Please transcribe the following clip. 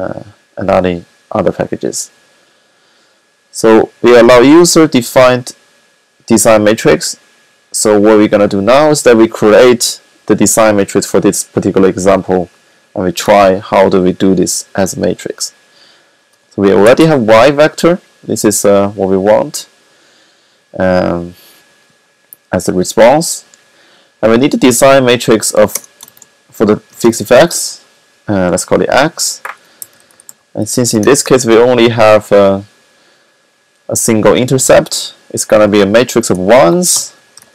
and any other packages. So we allow user-defined design matrix. So what we're going to do now is that we create the design matrix for this particular example, and we try how do we do this as a matrix. So we already have y vector. This is what we want as the response, and we need a design matrix for the fixed effects. Let's call it x. And since in this case we only have a single intercept, it's going to be a matrix of 1s.